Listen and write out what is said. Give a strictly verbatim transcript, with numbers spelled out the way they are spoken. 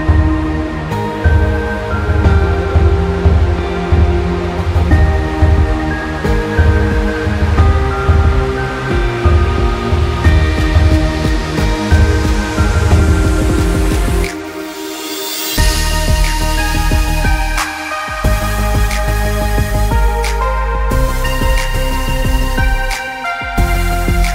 (no speech)